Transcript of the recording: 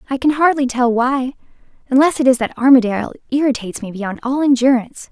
I can hardly tell why, unless it is that Armadale irritates me beyond all endurance.